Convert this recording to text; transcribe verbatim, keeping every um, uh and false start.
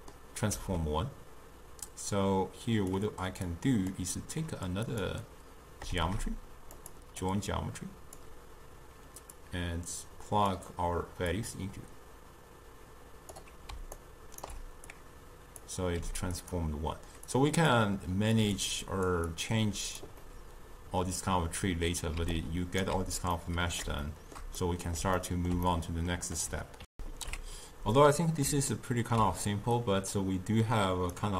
transform one. So here what I can do is take another geometry, join geometry, and plug our values into. So it's transformed one. So we can manage or change all this kind of tree later, but it, you get all this kind of mesh done, so we can start to move on to the next step. Although I think this is a pretty kind of simple, but so we do have a kind